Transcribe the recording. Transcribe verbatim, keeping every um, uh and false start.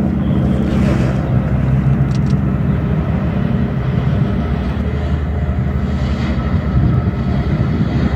(no speech)